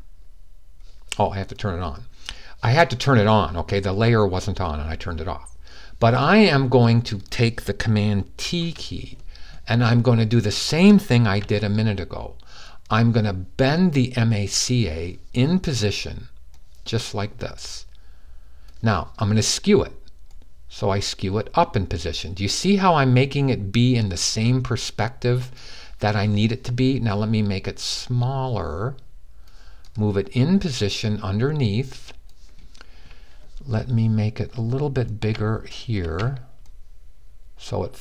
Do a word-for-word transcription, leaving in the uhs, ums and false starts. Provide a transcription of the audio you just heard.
Oh, I have to turn it on. I had to turn it on, okay? The layer wasn't on and I turned it off. But I am going to take the Command T key and I'm going to do the same thing I did a minute ago. I'm going to bend the M A C A in position, just like this. Now, I'm going to skew it. So I skew it up in position. Do you see how I'm making it be in the same perspective that I need it to be? Now let me make it smaller. Move it in position underneath. Let me make it a little bit bigger here so it